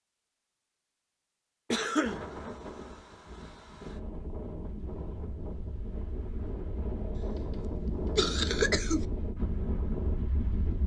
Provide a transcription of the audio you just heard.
(no speech)